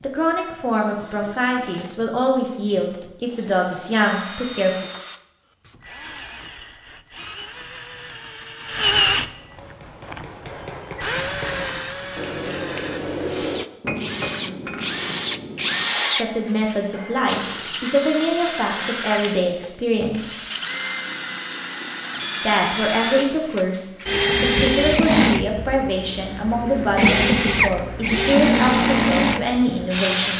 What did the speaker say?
The chronic form of bronchitis will always yield, if the dog is young, to careful. Accepted methods of life is a familiar fact of everyday experience. That wherever it occurs, considerable degree of privation among the body of the people is a serious obstacle to any innovation.